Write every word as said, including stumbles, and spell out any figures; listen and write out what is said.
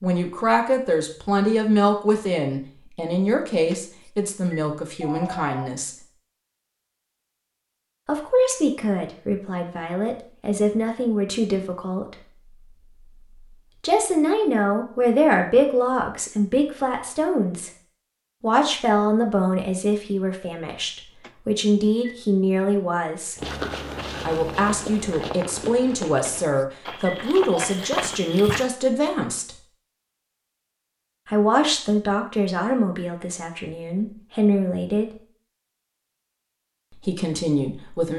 When you crack it, there's plenty of milk within, and in your case, it's the milk of human kindness. Of course we could, replied Violet, as if nothing were too difficult. Jess and I know where there are big logs and big flat stones. Watch fell on the bone as if he were famished, which indeed he nearly was. I will ask you to explain to us, sir, the brutal suggestion you have just advanced. I washed the doctor's automobile this afternoon, Henry related. He continued with